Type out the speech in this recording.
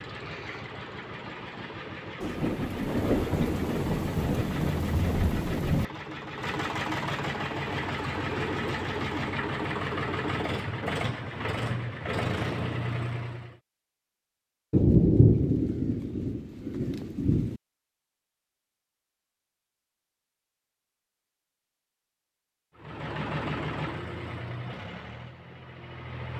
(no speech)